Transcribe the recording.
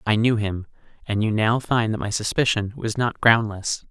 I knew him, and you now find that my suspicion was not groundless.